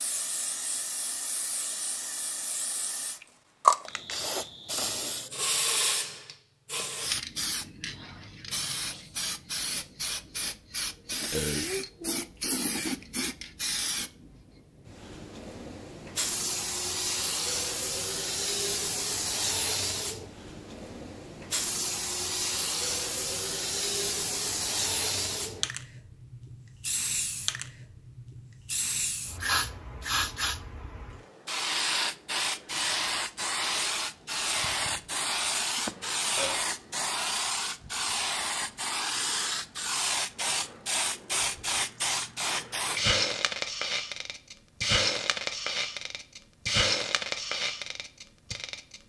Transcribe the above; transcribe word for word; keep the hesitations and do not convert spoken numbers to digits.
(no speech)